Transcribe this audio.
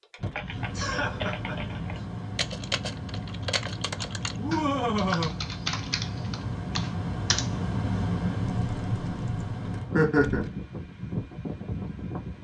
Whoa.